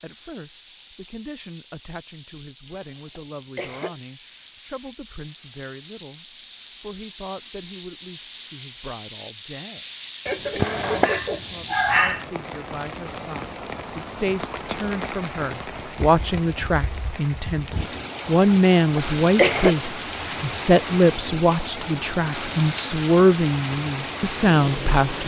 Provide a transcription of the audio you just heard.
At first, the condition attaching to his wedding with the lovely Dorani troubled the prince very little, for he thought that he would at least see his bride all day. He saw the tall figure by her side, his face turned from her, watching the track intently. One man with white face and set lips watched the track unswervingly. The sound passed